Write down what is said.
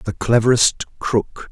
The cleverest crook